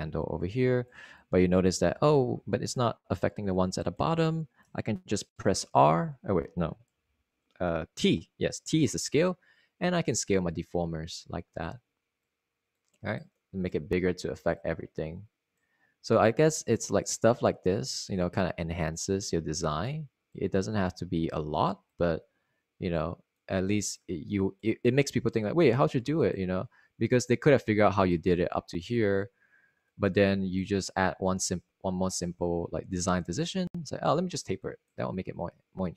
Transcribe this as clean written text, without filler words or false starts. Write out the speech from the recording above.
candle over here, but you notice that, oh, but it's not affecting the ones at the bottom. I can just press R. Oh wait, no. T. Yes, T is the scale, and I can scale my deformers like that. All right, make it bigger to affect everything. So I guess it's like stuff like this, you know, kind of enhances your design. It doesn't have to be a lot, but you know, at least it makes people think like, wait, how'd you do it? You know, because they could have figured out how you did it up to here, but then you just add one more simple like design decision. Say, oh, let me just taper it. That will make it more